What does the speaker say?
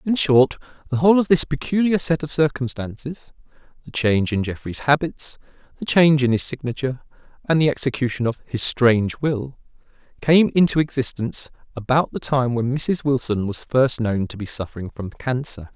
In short, the whole of this peculiar set of circumstances, the change in Geoffrey's habits, the change in his signature, and the execution of his strange will, came into existence about the time when Mrs. Wilson was first known to be suffering from cancer.